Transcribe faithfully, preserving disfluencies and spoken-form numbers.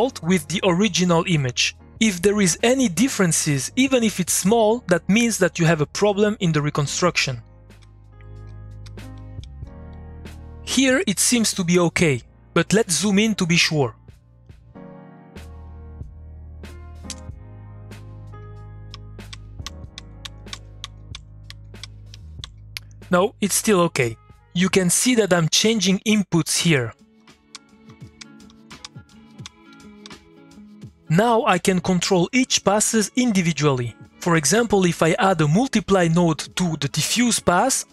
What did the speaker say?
with the original image. If there is any differences, even if it's small, that means that you have a problem in the reconstruction. Here it seems to be okay, but let's zoom in to be sure. No, it's still okay. You can see that I'm changing inputs here. Now I can control each passes individually. For example, if I add a multiply node to the diffuse pass,